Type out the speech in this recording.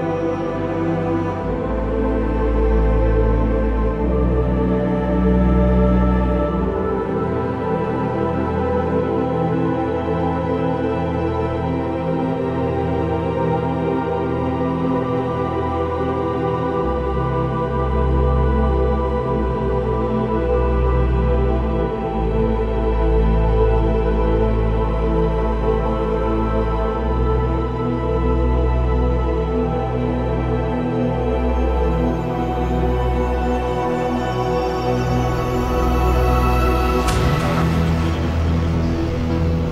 (no speech)